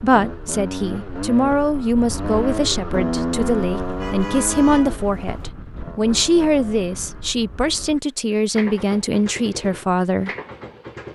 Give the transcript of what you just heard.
"But," said he, "tomorrow you must go with the shepherd to the lake and kiss him on the forehead." When she heard this, she burst into tears and began to entreat her father.